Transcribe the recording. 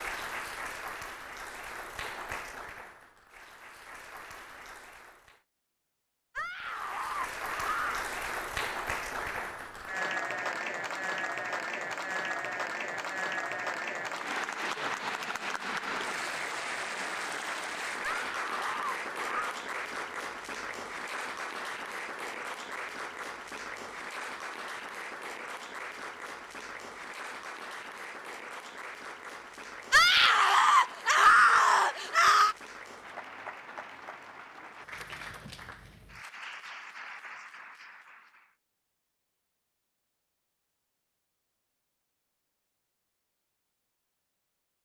(no speech)